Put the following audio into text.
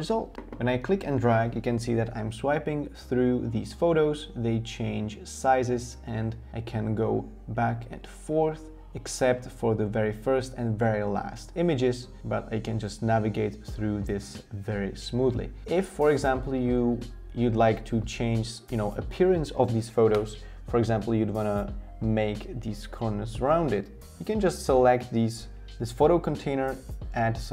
result. When I click and drag, you can see that I'm swiping through these photos. They change sizes and I can go back and forth, except for the very first and very last images, but I can just navigate through this very smoothly. If, for example, you'd like to change, appearance of these photos, for example, you'd want to make these corners rounded, you can just select this photo container, add some